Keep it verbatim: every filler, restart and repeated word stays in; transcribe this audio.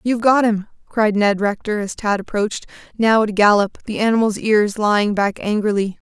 "You've got him!" cried Ned Rector as Tad approached, now at a gallop, the animal's ears lying back angrily.